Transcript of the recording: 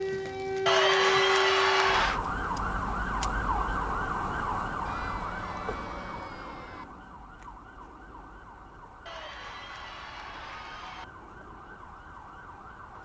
(no speech)